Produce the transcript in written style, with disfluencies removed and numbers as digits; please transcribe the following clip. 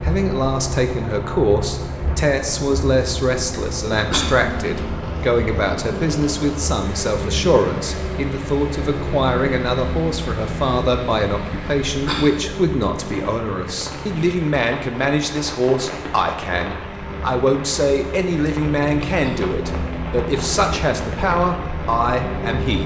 Having at last taken her course, Tess was less restless and abstracted, going about her business with some self-assurance in the thought of acquiring another horse for her father by an occupation which would not be onerous. Any living man can manage this horse. I can. I won't say any living man can do it, but if such has the power, I am he.